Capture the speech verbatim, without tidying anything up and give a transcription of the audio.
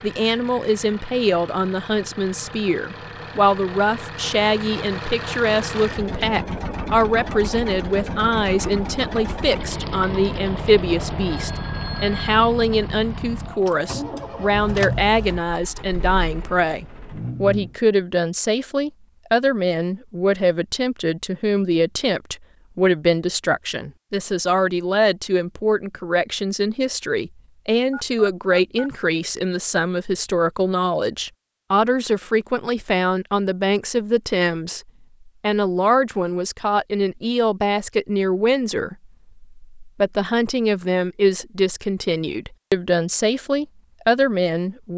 The animal is impaled on the huntsman's spear, while the rough, shaggy, and picturesque-looking pack are represented with eyes intently fixed on the amphibious beast, and howling in uncouth chorus round their agonized and dying prey. What he could have done safely, other men would have attempted to whom the attempt would have been destruction. This has already led to important corrections in history, and to a great increase in the sum of historical knowledge. Otters are frequently found on the banks of the Thames, and a large one was caught in an eel basket near Windsor, but the hunting of them is discontinued. If done safely, other men